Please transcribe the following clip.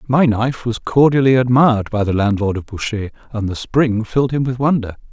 My knife was cordially admired by the landlord of Bouchet, and the spring filled him with wonder.